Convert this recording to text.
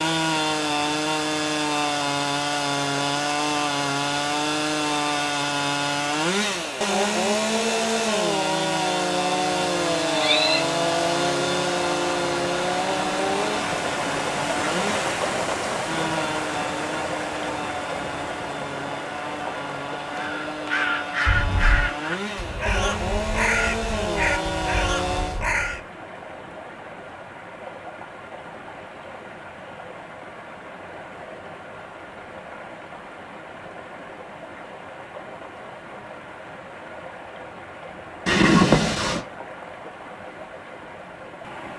(no speech)